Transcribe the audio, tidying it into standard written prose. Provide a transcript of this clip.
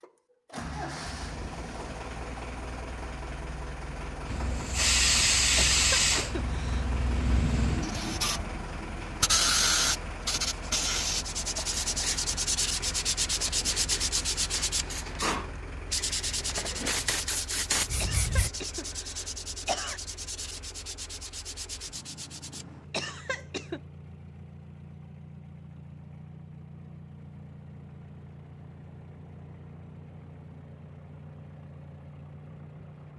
(no speech)